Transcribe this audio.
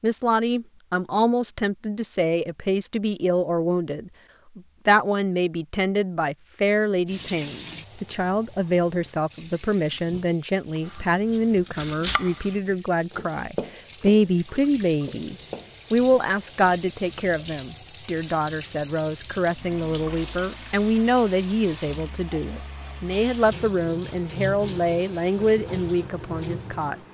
Miss Lottie, I'm almost tempted to say it pays to be ill or wounded. That one may be tended by fair ladies' hands." The child availed herself of the permission, then gently patting the newcomer, repeated her glad cry, "Baby, pretty baby." "We will ask God to take care of them, dear daughter," said Rose, caressing the little weeper, "and we know that He is able to do it." May had left the room, and Harold lay languid and weak upon his cot.